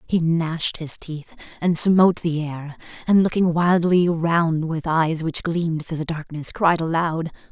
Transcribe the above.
He gnashed his teeth, and smote the air, and looking wildly round with eyes which gleamed through the darkness, cried aloud,